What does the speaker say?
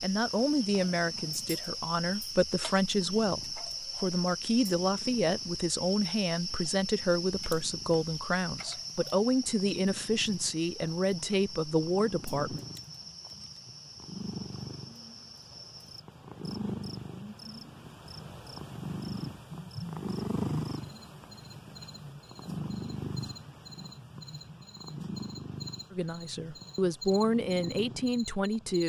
And not only the Americans did her honor, but the French as well, for the Marquis de Lafayette with his own hand presented her with a purse of golden crowns. But owing to the inefficiency and red tape of the War Department, organizer, who was born in 1822.